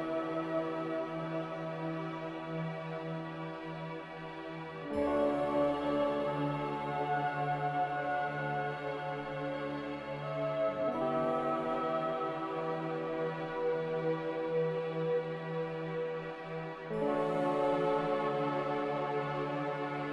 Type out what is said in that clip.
(no speech)